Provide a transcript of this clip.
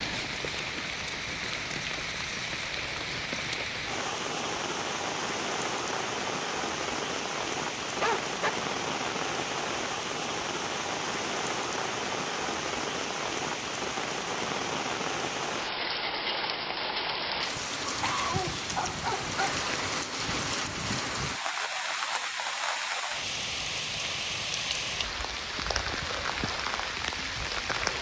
(no speech)